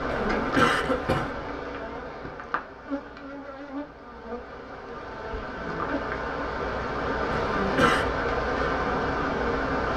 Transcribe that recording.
(no speech)